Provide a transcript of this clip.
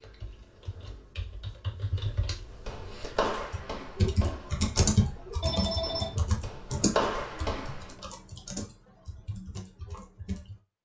(no speech)